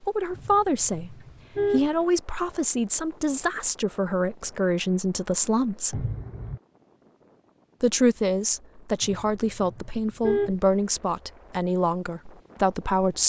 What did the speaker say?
What would her father say? He had always prophesied some disaster for her excursions into the slums. The truth is that she hardly felt the painful and burning spot any longer, without the power to